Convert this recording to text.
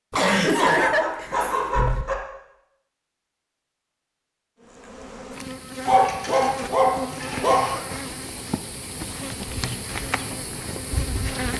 (no speech)